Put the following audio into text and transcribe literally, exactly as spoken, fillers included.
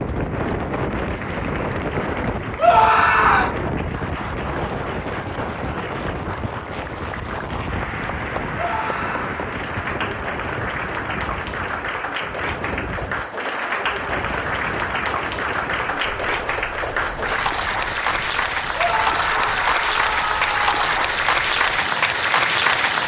(no speech)